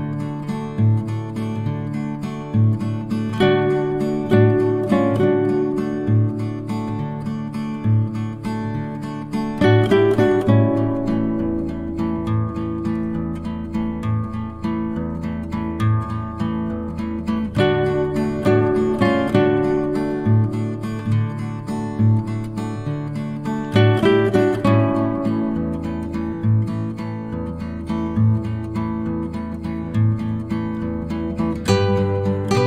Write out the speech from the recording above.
(no speech)